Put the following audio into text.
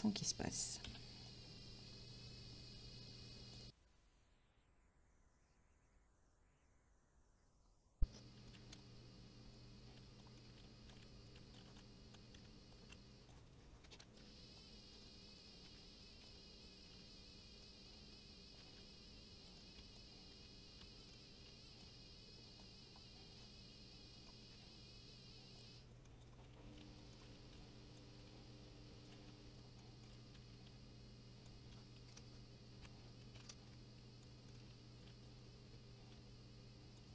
qui se passe.